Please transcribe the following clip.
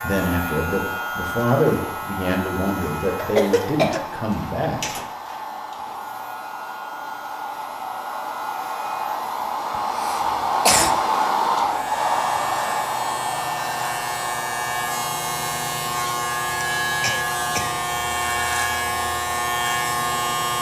then after the father began to wonder that they didn't come back.